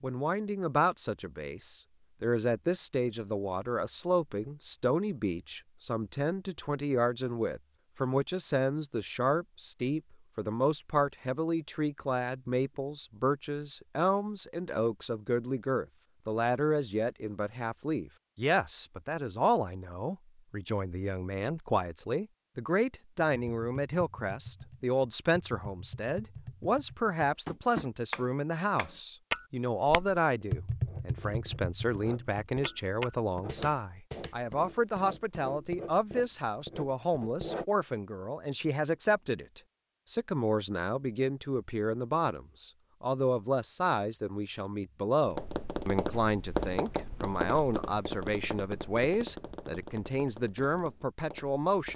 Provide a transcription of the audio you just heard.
When winding about such a base, there is at this stage of the water a sloping, stony beach, some 10 to 20 yards in width, from which ascends the sharp, steep, for the most part heavily tree-clad maples, birches, elms, and oaks of goodly girth, the latter as yet in but half leaf. "Yes, but that is all I know," rejoined the young man quietly. The great dining room at Hillcrest, the old Spencer homestead, was perhaps the pleasantest room in the house. "You know all that I do," and Frank Spencer leaned back in his chair with a long sigh. "I have offered the hospitality of this house to a homeless orphan girl, and she has accepted it." Sycamores now begin to appear in the bottoms, although of less size than we shall meet below. I'm inclined to think, from my own observation of its ways, that it contains the germ of perpetual motion.